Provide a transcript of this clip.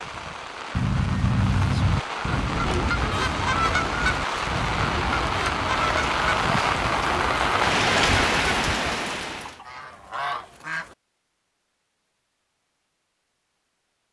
(no speech)